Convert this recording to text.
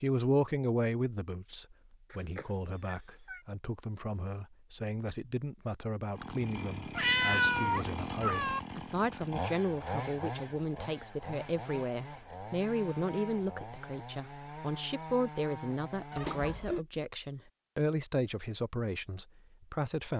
He was walking away with the boots when he called her back and took them from her, saying that it didn't matter about cleaning them, as he was in a hurry. Aside from the general trouble which a woman takes with her everywhere, Mary would not even look at the creature. On shipboard there is another and greater objection. Early stage of his operations, Pratt had found